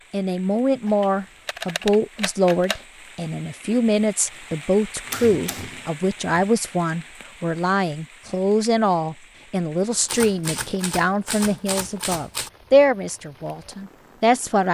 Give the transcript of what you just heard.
In a moment more, a boat was lowered, and in a few minutes the boat's crew, of which I was one, were lying, clothes and all, in a little stream that came down from the hills above. "There, Mr. Walton, that's what